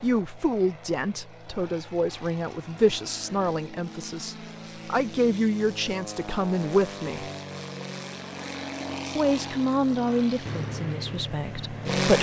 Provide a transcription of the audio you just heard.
"You fool, Dent!" Togo's voice rang out with vicious, snarling emphasis. "I gave you your chance to come in with me." Ways command our indifference in this respect, but